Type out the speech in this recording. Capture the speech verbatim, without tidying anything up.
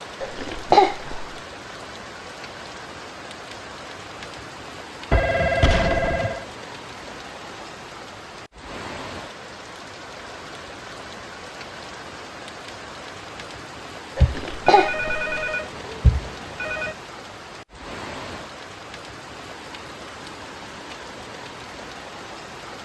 (no speech)